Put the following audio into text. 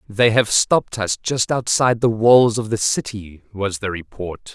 "They have stopped us just outside the walls of the city," was the report.